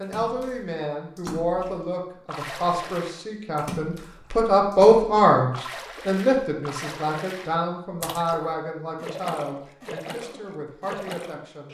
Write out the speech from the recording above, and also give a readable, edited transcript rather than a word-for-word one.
An elderly man who wore the look of a prosperous sea captain put up both arms and lifted Mrs. Blackett down from the high wagon like a child and kissed her with hearty affection.